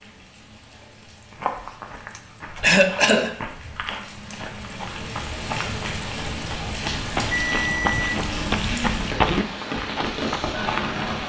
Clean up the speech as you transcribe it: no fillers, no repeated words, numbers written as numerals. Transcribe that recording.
(no speech)